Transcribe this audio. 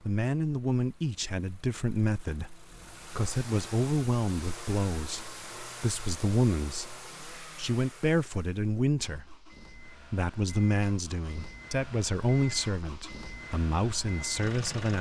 The man and the woman each had a different method. Cosette was overwhelmed with blows. This was the woman's. She went barefooted in winter. That was the man's doing. Cosette was her only servant, a mouse in the service of an